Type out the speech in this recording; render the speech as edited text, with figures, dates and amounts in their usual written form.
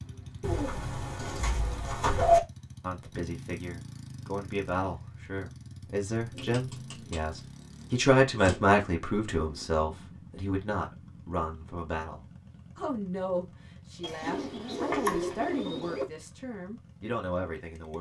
Not the busy figure. Going to be a battle, sure. Is there, Jim? Yes. He tried to mathematically prove to himself that he would not run from a battle. Oh no, she laughed. I'm only starting to work this term. You don't know everything in the world.